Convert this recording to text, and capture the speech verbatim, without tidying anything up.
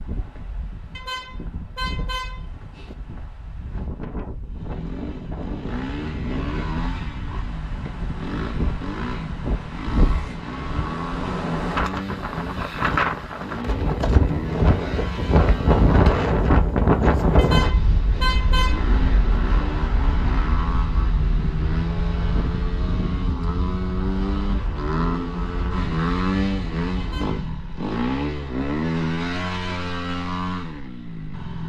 (no speech)